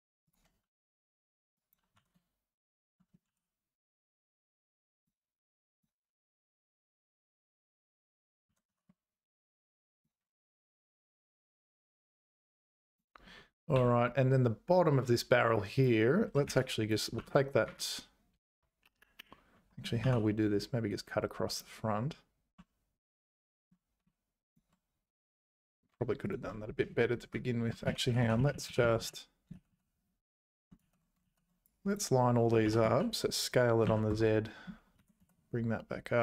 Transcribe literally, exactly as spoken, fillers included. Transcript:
All right, and then the bottom of this barrel here, let's actually just, we'll take that, actually how we do this, maybe just cut across the front. Probably could have done that a bit better to begin with. Actually, hang on, let's just, let's line all these up, so scale it on the Z, bring that back up.